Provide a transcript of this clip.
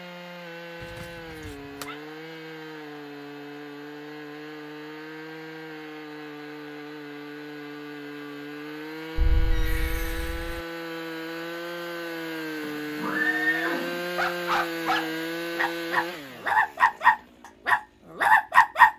(no speech)